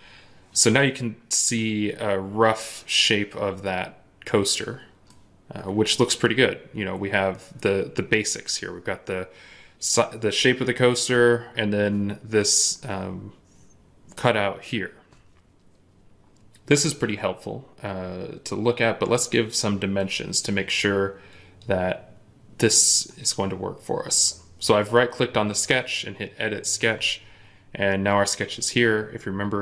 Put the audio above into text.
So now you can see a rough shape of that coaster, which looks pretty good. You know, we have the basics here. We've got the shape of the coaster, and then this cutout here. This is pretty helpful to look at, but let's give some dimensions to make sure that this is going to work for us. So I've right-clicked on the sketch and hit Edit Sketch, and now our sketch is here. If you remember,